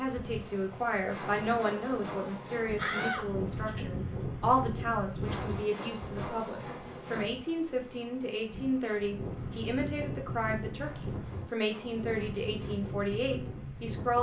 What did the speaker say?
hesitate to acquire, by no one knows what mysterious mutual instruction, all the talents which can be of use to the public. From 1815 to 1830, he imitated the cry of the turkey. From 1830 to 1848, he scrawled